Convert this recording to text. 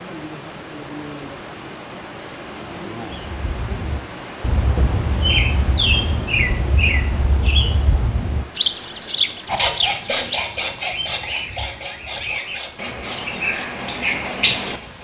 (no speech)